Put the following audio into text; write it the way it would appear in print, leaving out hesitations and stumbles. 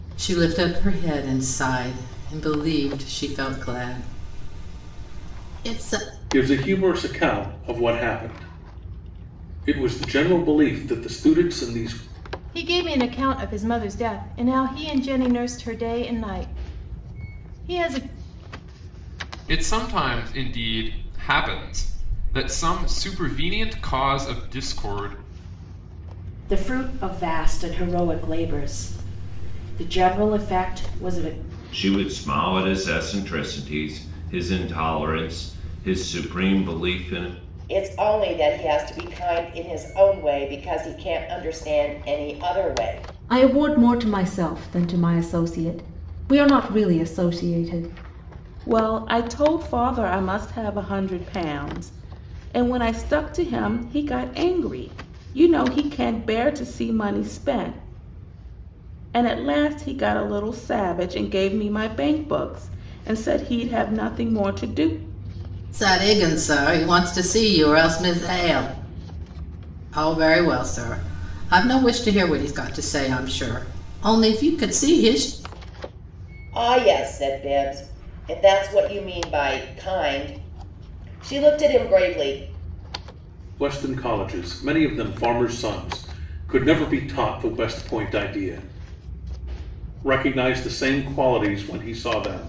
She lifted up her head and sighed, and believed she felt glad. Gives a humorous account of what happened. It was the general belief that the students in these... He gave me an account of his mother's death and how he and Jenny nursed her day and night. He has a... It sometimes, indeed, happens that some supervenient cause of discord, the fruit of vast and heroic labors, the general effect was of it. She would smile at his eccentricities, his intolerance, his supreme belief in it. It's only that he has to be kind in his own way because he can't understand any other way. I award more to myself than to my associate. We are not really associated. Well, I told Father I must have 100 pounds. And when I stuck to him, he got angry. You know, he can't bear to see money spent. And at last he got a little savage and gave me my bank books and said he'd have nothing more to do. Sad Higgins, sir. He wants to see you, or else Miss Hale. Oh, very well, sir. I've no wish to hear what he's got to say, I'm sure. Only if you could see his... Ah, yes, said Bibbs. If that's what you mean by kind. She looked at him gravely. Weston colleges, many of them farmers' sons, could never be taught the West Point idea. Recognized the same qualities when he saw them.